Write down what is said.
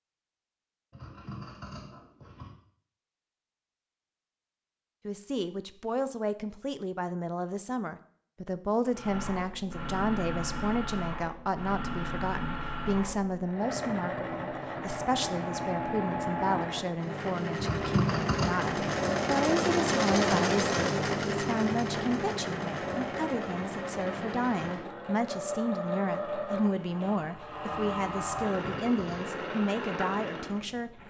to a sea which boils away completely by the middle of the summer. But the bold attempts and actions of John Davis, born at Jamaica, ought not to be forgotten, being some of the most remarkable, especially his rare prudence and valor showed in the forementioned kingdom of Guyana. For owing to his time about his age, he was found much habituated in other things that served for dyeing, much esteemed in Europe, and would be more, if we had the skill of the Indians, who make a dye or tincture